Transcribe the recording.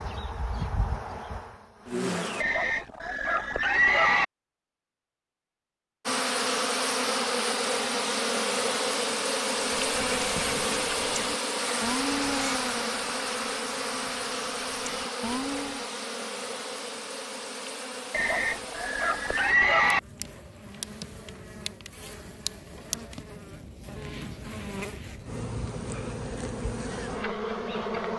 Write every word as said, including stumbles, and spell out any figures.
(no speech)